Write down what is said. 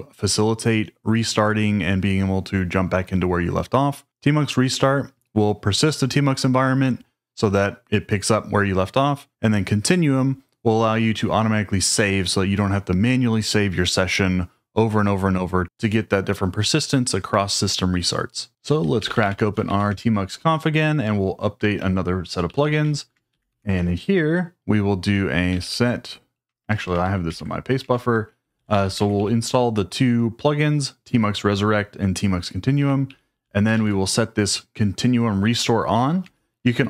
facilitate restarting and being able to jump back into where you left off. Tmux Restart will persist the Tmux environment so that it picks up where you left off. And then Continuum will allow you to automatically save so that you don't have to manually save your session over and over and over to get that different persistence across system restarts. So let's crack open our Tmux Conf again, and we'll update another set of plugins. And in here, we will do a set. Actually, I have this on my paste buffer. So we'll install the two plugins, Tmux Resurrect and Tmux Continuum, and then we will set this Continuum Restore on. You can